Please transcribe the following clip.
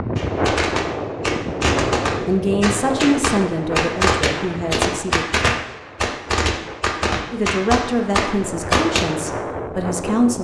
and gained such an ascendant over Edred, who had succeeded the director of that prince's conscience, but his counsel